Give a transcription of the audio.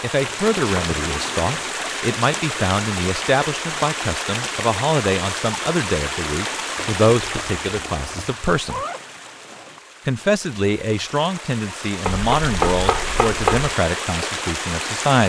If a further remedy is sought, it might be found in the establishment by custom of a holiday on some other day of the week for those particular classes of person. Confessedly, a strong tendency in the modern world towards a democratic constitution of society